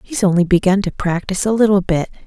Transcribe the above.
He's only begun to practice a little bit.